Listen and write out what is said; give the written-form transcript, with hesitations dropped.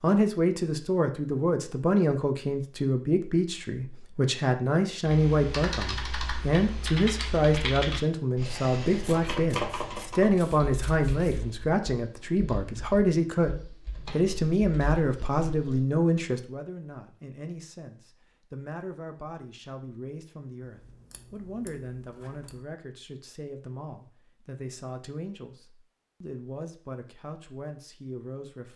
On his way to the store through the woods, the bunny uncle came to a big beech tree, which had nice shiny white bark on it. And to his surprise, the rabbit gentleman saw a big black bear, standing up on his hind legs and scratching at the tree bark as hard as he could. It is to me a matter of positively no interest whether or not, in any sense, the matter of our bodies shall be raised from the earth. What wonder then that one of the records should say of them all, that they saw 2 angels. It was but a couch whence he arose refreshed.